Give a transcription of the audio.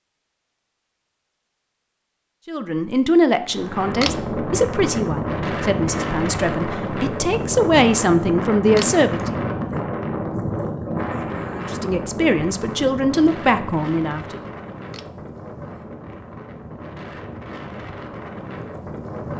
"Children into an election contest is a pretty one," said Mrs. Panstreppon. "It takes away something from the acerbity. Interesting experience for children to look back on in after years."